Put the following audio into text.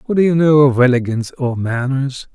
What do you know of elegance or manners?